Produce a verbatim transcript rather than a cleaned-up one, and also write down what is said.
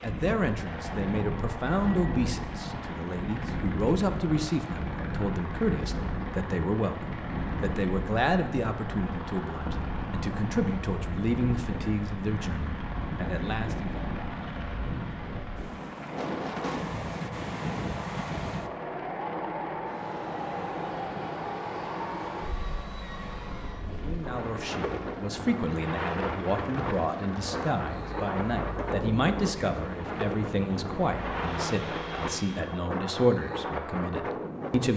At their entrance, they made a profound obeisance to the ladies, who rose up to receive them and told them courteously that they were welcome, that they were glad of the opportunity to oblige them, and to contribute towards relieving the fatigues of their journey, and at last invited King Nalor of Shiva was frequently in the habit of walking abroad in disguise by night, that he might discover if everything was quiet in the city, and see that no disorders were committed. Each of